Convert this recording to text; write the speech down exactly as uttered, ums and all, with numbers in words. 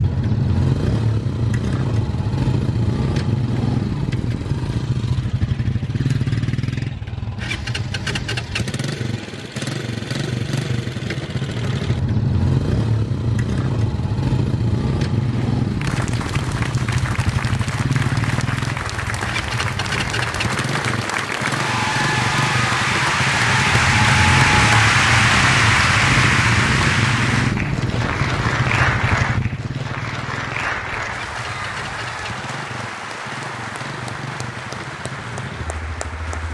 (no speech)